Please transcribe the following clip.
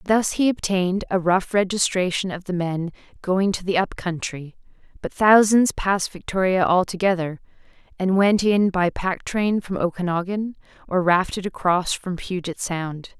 Thus he obtained a rough registration of the men going to the up-country, but thousands passed Victoria altogether, and went in by pack train from Okanagan or rafted across from Puget Sound.